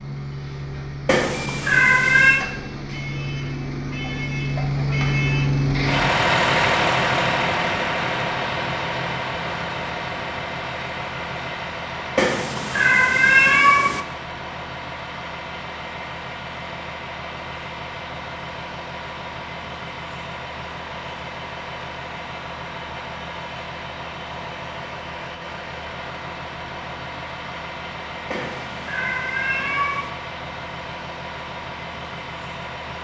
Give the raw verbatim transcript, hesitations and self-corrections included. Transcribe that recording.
(no speech)